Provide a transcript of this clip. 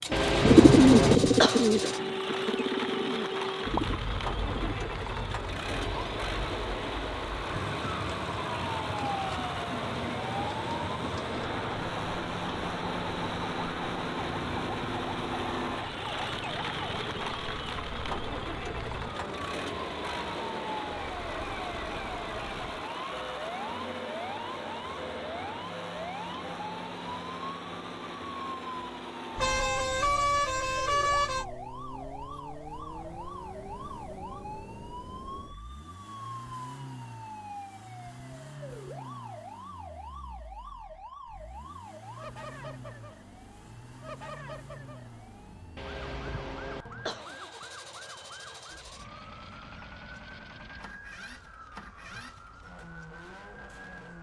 (no speech)